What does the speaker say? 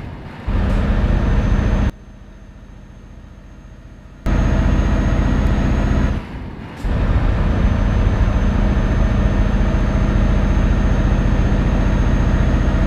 (no speech)